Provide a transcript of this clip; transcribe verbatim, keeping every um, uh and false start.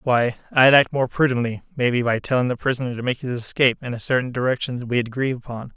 Why, I'd act more prudently, maybe by telling the prisoner to make his escape in a certain direction we had agreed upon.